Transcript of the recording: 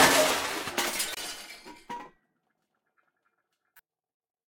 (no speech)